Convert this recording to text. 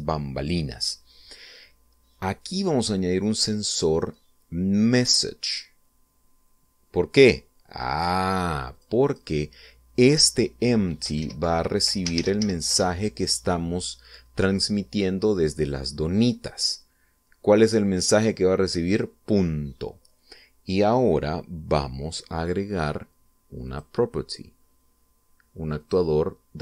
bambalinas. Aquí vamos a añadir un sensor message. ¿Por qué? Porque este empty va a recibir el mensaje que estamos transmitiendo desde las donitas. ¿Cuál es el mensaje que va a recibir? Punto. Y ahora vamos a agregar una property, un actuador